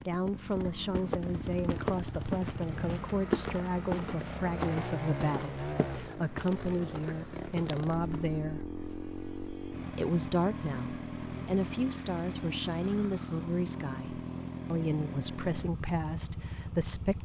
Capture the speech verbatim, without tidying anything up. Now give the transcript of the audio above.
Down from the Champs-Élysées and across the Place de la Concorde straggled the fragments of the battle. A company here and a mob there. It was dark now, and a few stars were shining in the silvery sky. The Italian was pressing past, the spectacle